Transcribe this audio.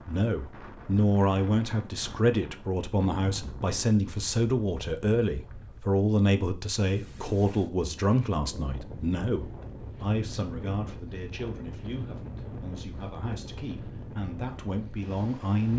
No, nor I won't have discredit brought upon the house by sending for soda water early, for all the neighbourhood to say Caudle was drunk last night. No, I've some regard for the dear children, if you haven't, long as you have a house to keep, and that won't be long, I know.